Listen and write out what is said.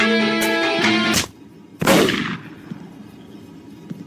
(no speech)